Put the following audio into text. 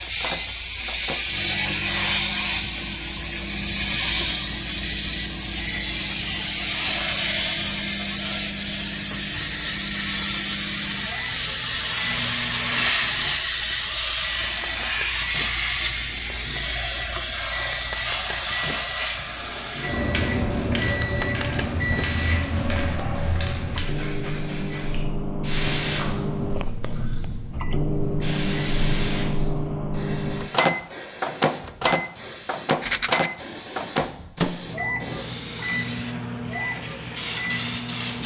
(no speech)